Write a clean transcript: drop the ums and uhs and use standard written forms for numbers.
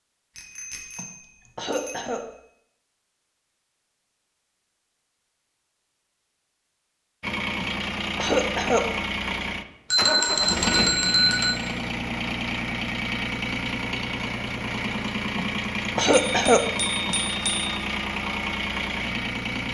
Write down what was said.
(no speech)